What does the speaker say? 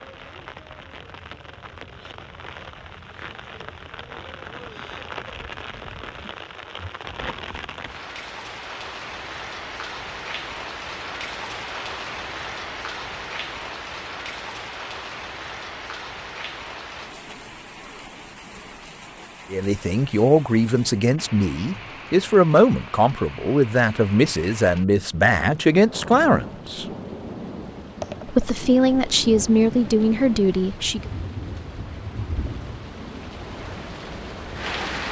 Really think your grievance against me is for a moment comparable with that of Mrs. and Miss Batch against Clarence. With the feeling that she is merely doing her duty, she